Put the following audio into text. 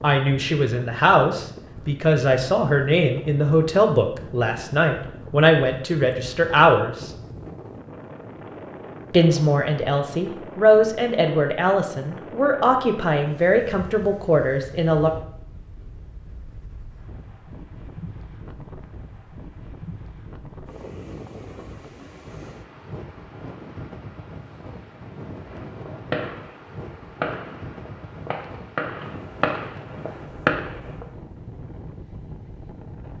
I knew she was in the house because I saw her name in the hotel book last night when I went to register hours. Dinsmore and Elsie, Rose and Edward Allison were occupying very comfortable quarters in a